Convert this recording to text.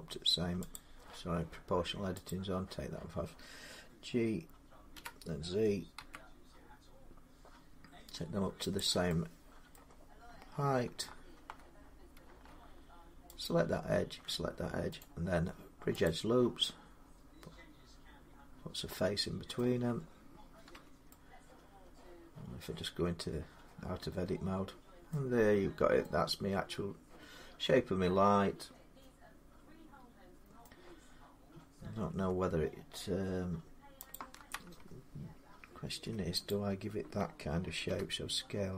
Same. Sorry, proportional editing's on. Take that off. G and Z. Take them up to the same height. Select that edge, and then bridge edge loops. Puts a face in between them. And if I just go into out of edit mode, and there you've got it. That's my actual shape of my light. I don't know whether it. Question is, do I give it that kind of shape? So scale.